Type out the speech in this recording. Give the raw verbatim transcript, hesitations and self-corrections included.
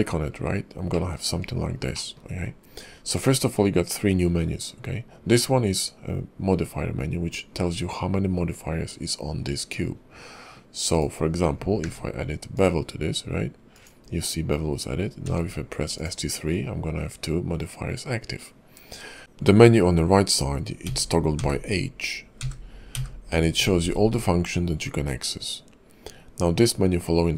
click on it, right, I'm gonna have something like this. Okay, so first of all, you got three new menus. Okay, this one is a modifier menu, which tells you how many modifiers is on this cube. So for example, if I added bevel to this, right, you see bevel was added. Now if I press S T three, I'm gonna have two modifiers active. The menu on the right side, it's toggled by H, and it shows you all the functions that you can access. Now this menu following